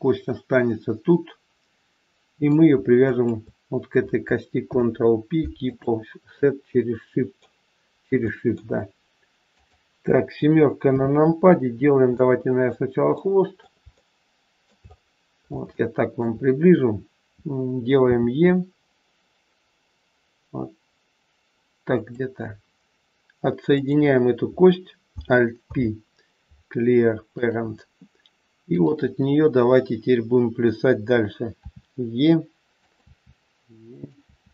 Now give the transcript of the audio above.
кость останется тут. И мы ее привяжем вот к этой кости Ctrl-P, Keep Offset через Shift, да. Так, 7 на нампаде. Делаем, давайте, наверное, сначала хвост. Вот я так вам приближу. Делаем E. Вот так где-то. Отсоединяем эту кость. Alt-P. Clear Parent. И вот от нее давайте теперь будем плясать дальше. E.